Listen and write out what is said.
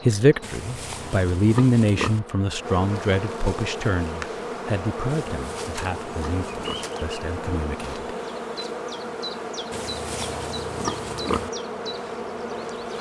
His victory, by relieving the nation from the strong-dreaded Popish tyranny, had deprived him of half of his influence, Bestel communicated.